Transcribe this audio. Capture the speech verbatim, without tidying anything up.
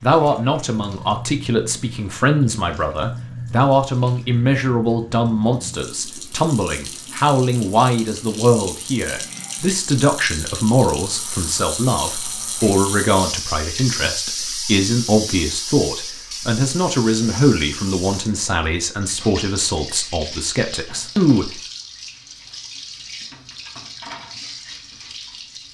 Thou art not among articulate speaking friends, my brother. Thou art among immeasurable dumb monsters, tumbling, howling wide as the world here. This deduction of morals from self-love, or regard to private interest, is an obvious thought, and has not arisen wholly from the wanton sallies and sportive assaults of the skeptics. Ooh.